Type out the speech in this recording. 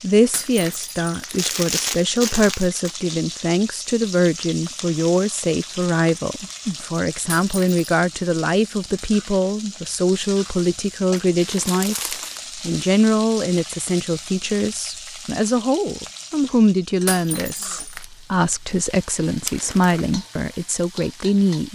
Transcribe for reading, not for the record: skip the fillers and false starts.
This fiesta is for the special purpose of giving thanks to the Virgin for your safe arrival. For example, in regard to the life of the people, the social, political, religious life, in general, in its essential features, as a whole. From whom did you learn this? Asked His Excellency, smiling, for it so greatly needs.